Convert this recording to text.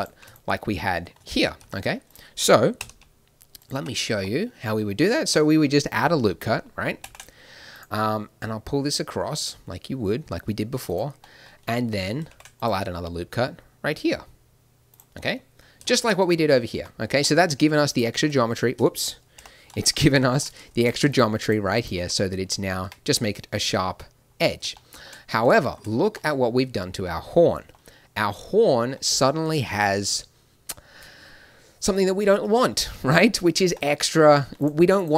like we had here, okay? So let me show you how we would do that. So we would just add a loop cut, right? And I'll pull this across like you would, like we did before. And then I'll add another loop cut right here, okay? Just like what we did over here, okay? So that's given us the extra geometry. Whoops. It's given us the extra geometry right here so that it's now just make it a sharp edge. However, look at what we've done to our horn. Our horn suddenly has something that we don't want, right? Which is extra. We don't want